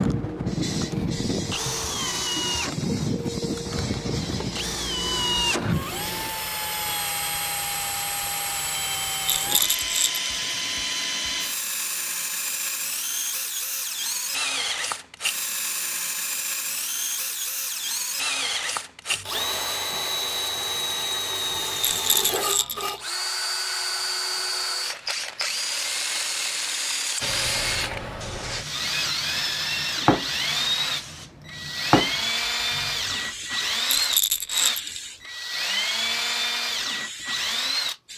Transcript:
(no speech)